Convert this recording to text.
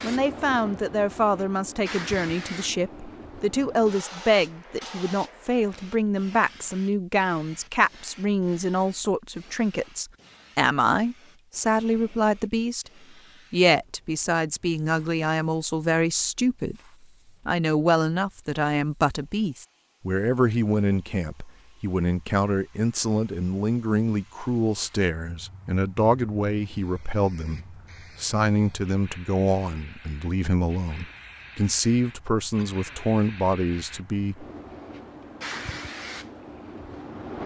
When they found that their father must take a journey to the ship, the two eldest begged that he would not fail to bring them back some new gowns, caps, rings, and all sorts of trinkets. "Am I?" sadly replied the beast. "Yet, besides being ugly, I am also very stupid. I know well enough that I am but a beast." Wherever he went in camp, he would encounter insolent and lingeringly cruel stares. In a dogged way he repelled them, signing to them to go on and leave him alone. Conceived persons with torn bodies to be